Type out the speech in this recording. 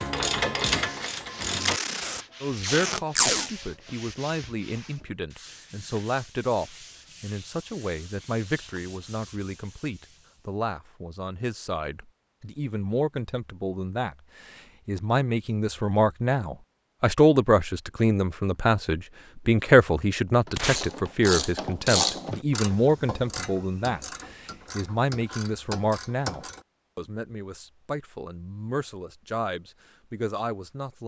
Though Zverkov was stupid, he was lively and impudent, and so laughed it off, and in such a way that my victory was not really complete. The laugh was on his side. And even more contemptible than that is my making this remark now. I stole the brushes to clean them from the passage, being careful he should not detect it for fear of his contempt. And even more contemptible than that is my making this remark now. Met me with spiteful and merciless gibes, because I was not